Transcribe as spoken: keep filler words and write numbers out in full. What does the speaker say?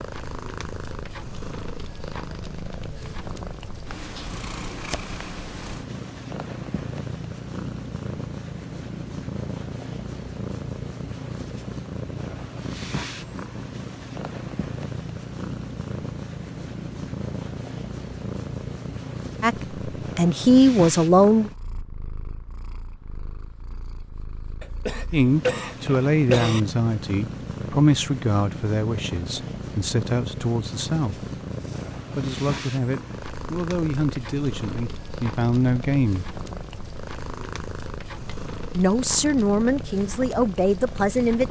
And he was alone. King, to allay their anxiety, promised regard for their wishes and set out towards the south. But as luck would have it, although he hunted diligently, he found no game. No Sir Norman Kingsley obeyed the pleasant invitation.